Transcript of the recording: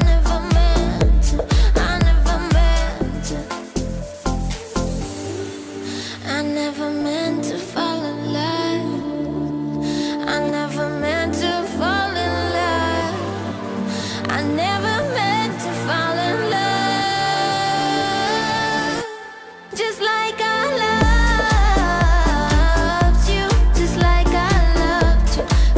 (no speech)